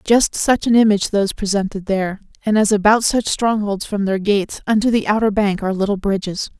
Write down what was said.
Just such an image those presented there, and as about such strongholds from their gates unto the outer bank are little bridges.